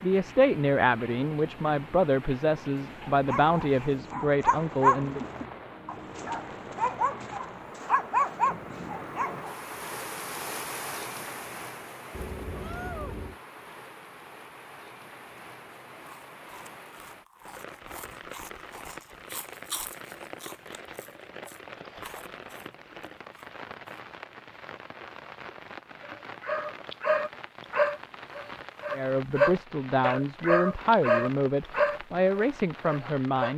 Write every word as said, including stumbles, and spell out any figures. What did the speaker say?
The estate near Aberdeen, which my brother possesses by the bounty of his great-uncle in the... of the Bristol Downs will entirely remove it by erasing from her mind